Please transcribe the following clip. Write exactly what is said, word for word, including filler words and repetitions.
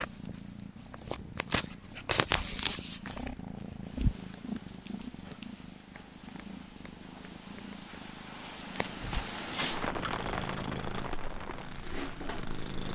(no speech)